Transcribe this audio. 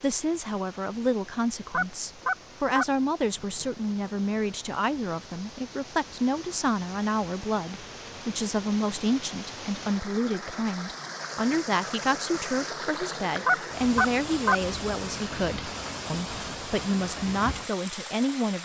This is, however, of little consequence, for as our mothers were certainly never married to either of them, it reflects no dishonor on our blood, which is of a most ancient and unpolluted kind. Under that he got some turf for his bed, and there he lay as well as he could. But you must not go into any one of